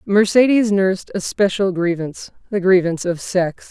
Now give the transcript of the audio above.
Mercedes nursed a special grievance, the grievance of sex.